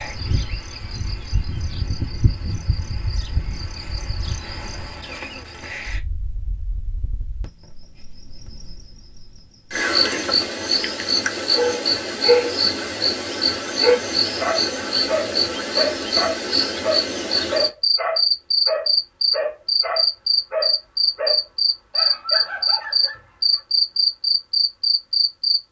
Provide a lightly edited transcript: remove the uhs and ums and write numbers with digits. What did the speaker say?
(no speech)